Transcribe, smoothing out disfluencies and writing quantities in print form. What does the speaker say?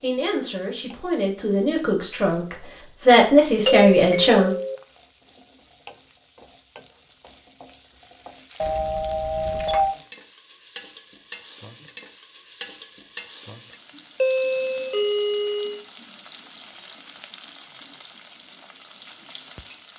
In answer, she pointed to the new cook's trunk, that necessary adjunct.